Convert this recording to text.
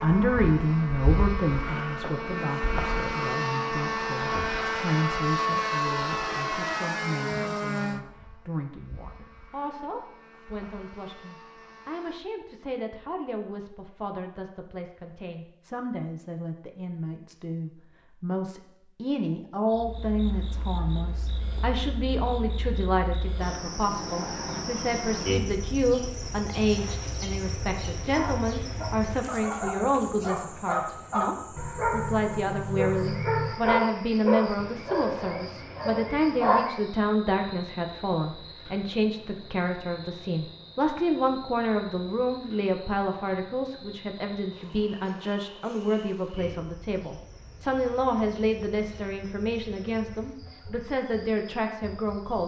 Under-eating and overthinking is what the doctor said while he went for translucent fluid, ultra-salt mayonnaise, and her drinking water. Also, went on Plushkin, I am ashamed to say that hardly a wisp of fodder does the place contain. Some days they let the inmates do most any old thing that's harmless. I should be only too delighted if that were possible, since I perceive that you, an aged and a respected gentleman, are suffering for your own goodness of heart. No, replied the other wearily, but I have been a member of the civil service. By the time they reached the town darkness had fallen, and changed the character of the scene. Lastly, in one corner of the room lay a pile of articles which had evidently been adjudged unworthy of a place on the table. Son-in-law has laid the necessary information against them, but says that their tracks have grown cold.